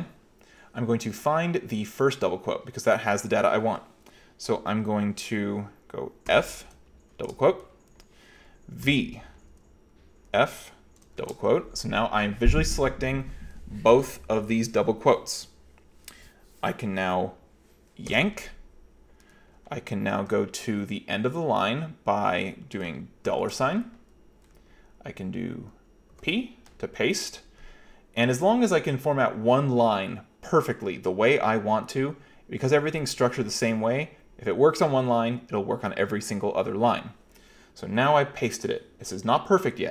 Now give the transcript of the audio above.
I'm going to find the first double quote because that has the data I want. So I'm going to go F, double quote, V, F, double quote. So now I'm visually selecting both of these double quotes. I can now yank. I can now go to the end of the line by doing $. I can do P to paste. And as long as I can format one line perfectly the way I want to, because everything's structured the same way, if it works on one line, it'll work on every single other line. So now I pasted it. This is not perfect yet.